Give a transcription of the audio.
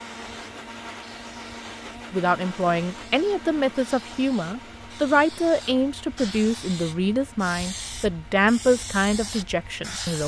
Without employing any of the methods of humor, the writer aims to produce in the reader's mind the dampest kind of rejection.